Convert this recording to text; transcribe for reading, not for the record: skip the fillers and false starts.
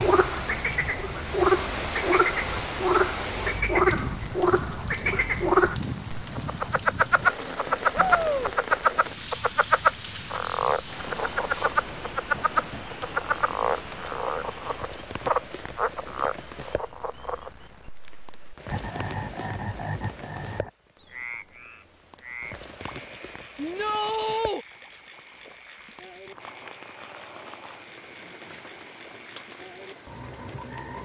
(no speech)